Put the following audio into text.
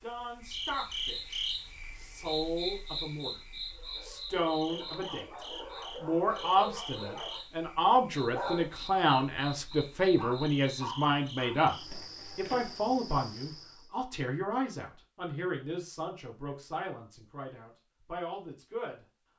Don, stop this. Soul of a mortar. Stone of a date. More obstinate and obdurate than a clown asked a favor when he has his mind made up. If I fall upon you, I'll tear your eyes out." On hearing this, Sancho broke silence and cried out, "By all that's good,